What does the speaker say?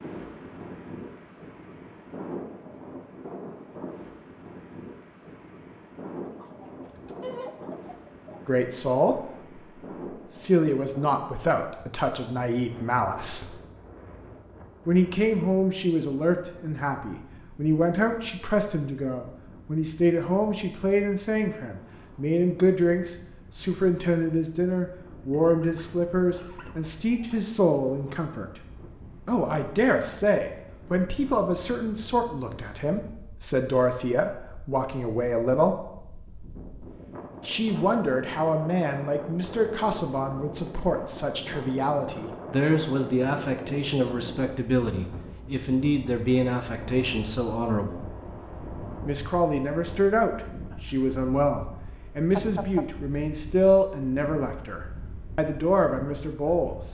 Great soul? Celia was not without a touch of naive malice. When he came home she was alert and happy. When he went out she pressed him to go. When he stayed at home she played and sang for him, made him good drinks, superintended his dinner, warmed his slippers, and steeped his soul in comfort. "Oh, I dare say, when people of a certain sort looked at him," said Dorothea, walking away a little, she wondered how a man like Mr. Casaubon would support such triviality. Theirs was the affectation of respectability, if indeed there be an affectation so honourable. Miss Crawley never stirred out. She was unwell, and Mrs. Bute remained still and never left her. At the door by Mr. Bowles,